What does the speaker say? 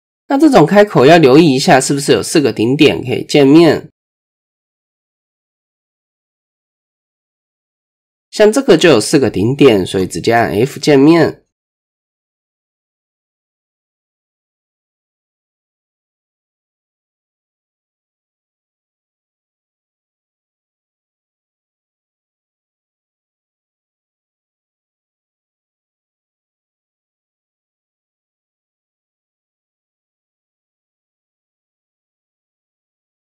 那这种开口要留意一下是不是有4个顶点可以见面。像这个就有4个顶点，所以直接按 F 见面。